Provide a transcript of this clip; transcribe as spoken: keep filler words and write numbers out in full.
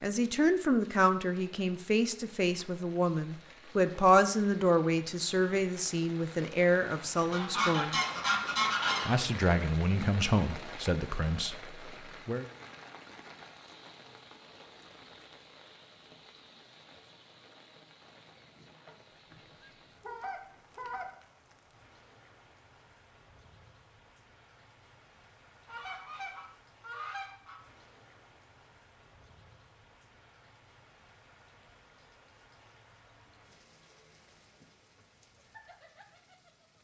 As he turned from the counter he came face to face with a woman who had paused in the doorway to survey the scene with an air of sullen scorn. "Ask the dragon when he comes home," said the prince. "Where?"